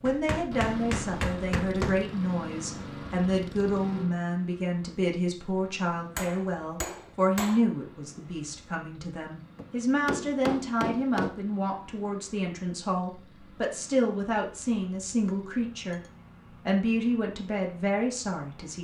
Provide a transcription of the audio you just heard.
When they had done their supper, they heard a great noise, and the good old man began to bid his poor child farewell, for he knew it was the beast coming to them. His master then tied him up and walked towards the entrance hall, but still without seeing a single creature, and Beauty went to bed very sorry to see